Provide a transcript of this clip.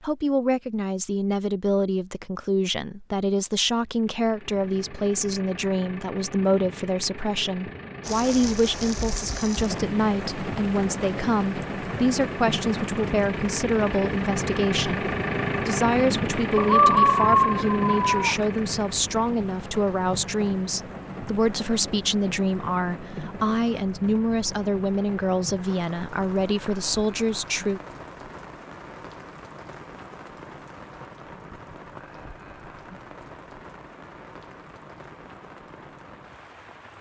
Hope you will recognize the inevitability of the conclusion that it is the shocking character of these places in the dream that was the motive for their suppression. Why these wish impulses come just at night, and whence they come, these are questions which will bear considerable investigation. Desires which we believe to be far from human nature show themselves strong enough to arouse dreams. The words of her speech in the dream are, "I and numerous other women and girls of Vienna are ready for the soldiers' troop."